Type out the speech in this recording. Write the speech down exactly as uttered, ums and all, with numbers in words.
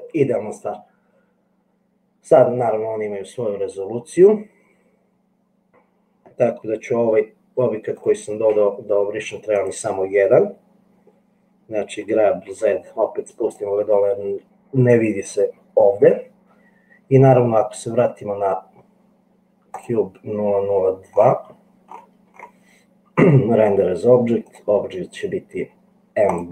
Idealna stvar. Sad, naravno, oni imaju svoju rezoluciju, tako da ću ovaj objekat koji sam dodao da obrišem, treba mi samo jedan. Znači, grab Z, opet spustimo ga dole, ne vidi se ovde. I naravno, ako se vratimo na cube nula nula dva, render as object, object će biti M